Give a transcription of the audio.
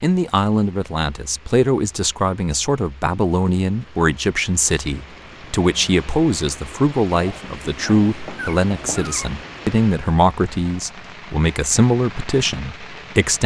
In the island of Atlantis, Plato is describing a sort of Babylonian or Egyptian city, to which he opposes the frugal life of the true Hellenic citizen, stating that Hermocrates will make a similar petition, extending